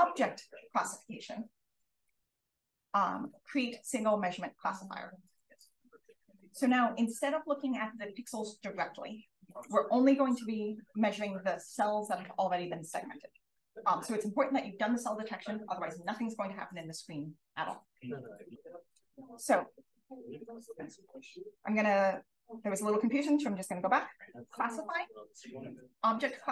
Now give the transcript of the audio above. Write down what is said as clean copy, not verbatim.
object classification, create single measurement classifier. So now, instead of looking at the pixels directly, we're only going to be measuring the cells that have already been segmented. So it's important that you've done the cell detection, otherwise nothing's going to happen in the screen at all. So there was a little confusion, so I'm just going to go back. Classify, object